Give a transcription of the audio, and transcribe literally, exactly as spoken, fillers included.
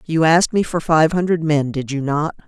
You asked me for five hundred men, did you not?